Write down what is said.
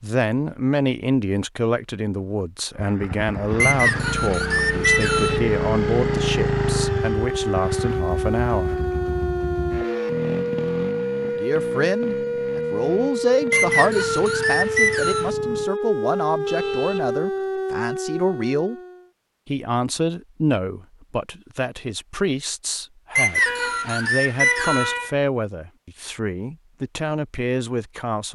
Then many Indians collected in the woods and began a loud talk which they could hear on board the ships and which lasted half an hour. Dear friend, at Raoul's age the heart is so expansive that it must encircle one object or another, fancied or real. He answered no, but that his priests had, and they had promised fair weather. 3. The town appears with castles